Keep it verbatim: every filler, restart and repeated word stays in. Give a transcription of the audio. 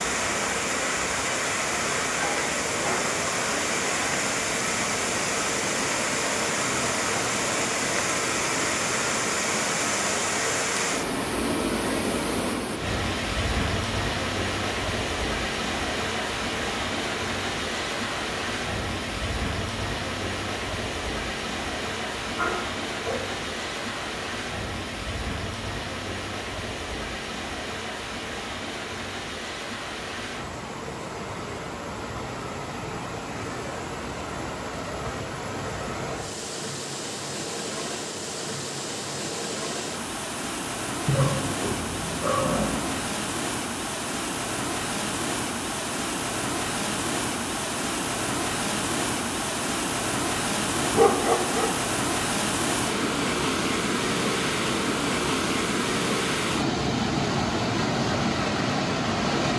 (no speech)